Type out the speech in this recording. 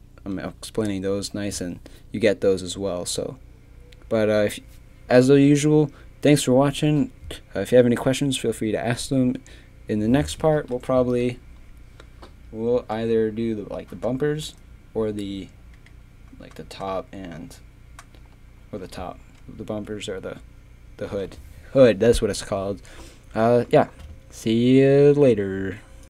I'm explaining those nice, and you get those as well. So, but as usual, thanks for watching. If you have any questions, feel free to ask them. In the next part, we'll either do the bumpers or the top the bumpers or the hood. That's what it's called. Yeah. See you later.